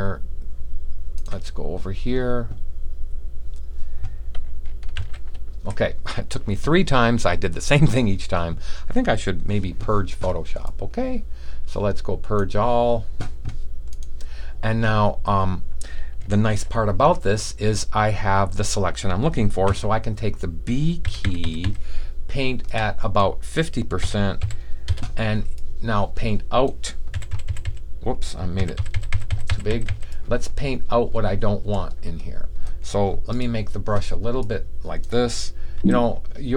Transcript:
Let's go over here. Okay, it took me 3 times. I did the same thing each time. I think I should maybe purge Photoshop. Okay, so let's go purge all. And now the nice part about this is I have the selection I'm looking for, so I can take the B key, paint at about 50%, and now paint out. Whoops, I made it too big. Let's paint out what I don't want in here. So let me make the brush a little bit like this. You know,